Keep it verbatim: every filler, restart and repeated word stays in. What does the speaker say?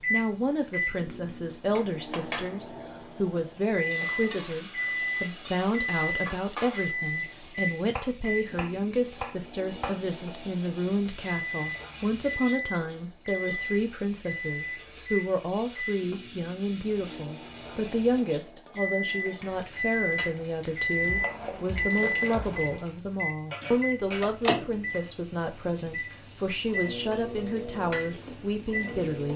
Now one of the princess's elder sisters, who was very inquisitive, had found out about everything, and went to pay her youngest sister a visit in the ruined castle. Once upon a time there were three princesses, who were all three young and beautiful, but the youngest, although she was not fairer than the other two, was the most lovable of them all. Only the lovely princess was not present, for she was shut up in her tower, weeping bitterly.